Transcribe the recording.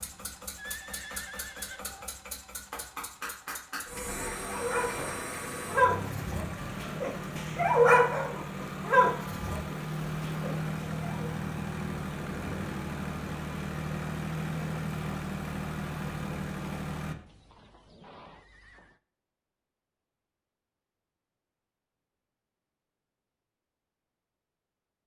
(no speech)